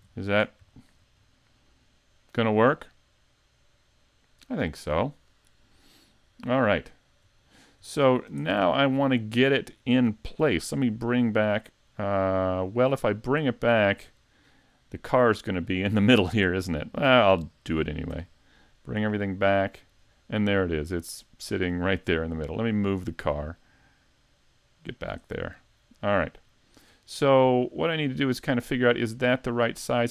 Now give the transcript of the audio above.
Is that gonna work? I think so. All right. So now I want to get it in place. Let me bring back, well, if I bring it back, the car's going to be in the middle here, isn't it? I'll do it anyway. Bring everything back, and there it is. It's sitting right there in the middle. Let me move the car. Get back there. All right. So what I need to do is kind of figure out, is that the right size?